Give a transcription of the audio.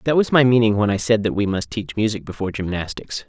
That was my meaning when I said that we must teach music before gymnastics.